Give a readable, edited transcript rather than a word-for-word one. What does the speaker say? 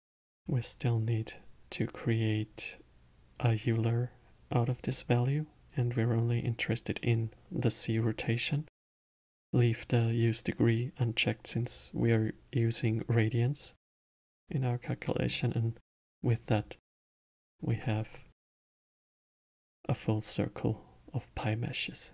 we still need to create a Euler out of this value, and we're only interested in the C rotation. Leave the use degree unchecked since we are using radians in our calculation, and with that we have a full circle of pi meshes.